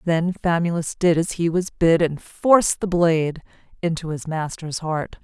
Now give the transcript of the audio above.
Then Famulus did as he was bid and forced the blade into his master's heart.